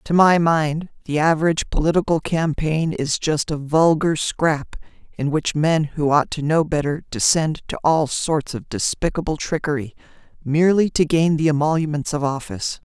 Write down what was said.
To my mind, the average political campaign is just a vulgar scrap in which men who ought to know better descend to all sorts of despicable trickery, merely to gain the emoluments of office.